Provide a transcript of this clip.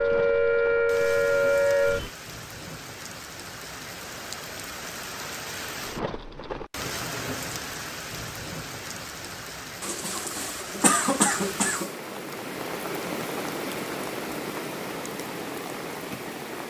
(no speech)